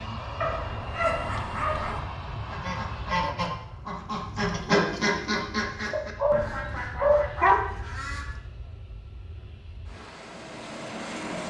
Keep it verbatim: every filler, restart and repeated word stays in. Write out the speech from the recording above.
(no speech)